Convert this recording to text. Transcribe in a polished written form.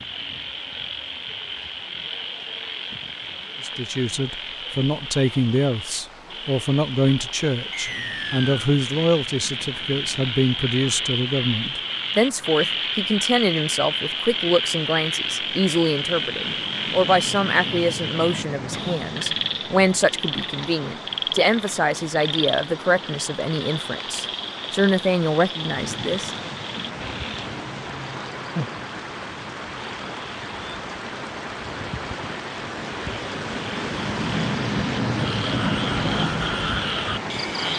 Instituted for not taking the oaths or for not going to church, and of whose loyalty certificates had been produced to the government. Thenceforth, he contented himself with quick looks and glances, easily interpreted, or by some acquiescent motion of his hands, when such could be convenient, to emphasize his idea of the correctness of any inference. Sir Nathaniel recognized this.